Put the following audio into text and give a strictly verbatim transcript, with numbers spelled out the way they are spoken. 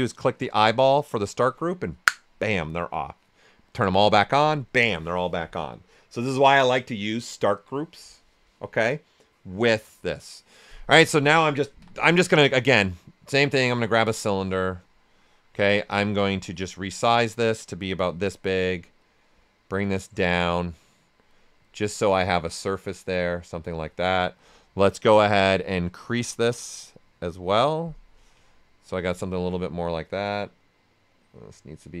Just click the eyeball for the start group and bam, they're off. Turn them all back on, bam, they're all back on. So this is why I like to use start groups, okay, with this. All right, so now I'm just, I'm just gonna, again, same thing, I'm gonna grab a cylinder, okay, I'm going to just resize this to be about this big, bring this down, just so I have a surface there, something like that. Let's go ahead and crease this as well. So I got something a little bit more like that. This needs to be